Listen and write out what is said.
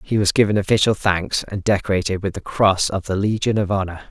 He was given official thanks and decorated with the Cross of the Legion of Honor.